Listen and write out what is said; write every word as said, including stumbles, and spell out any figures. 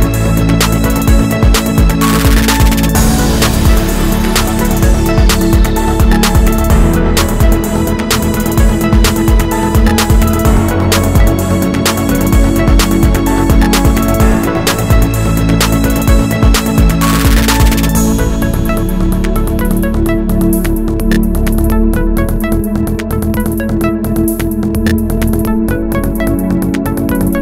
(no speech)